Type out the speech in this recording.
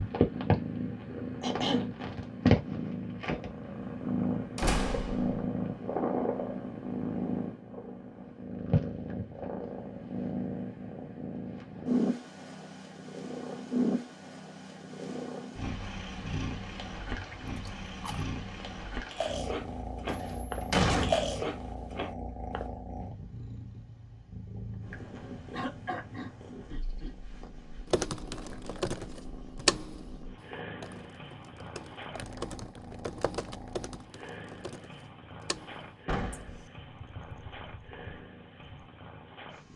(no speech)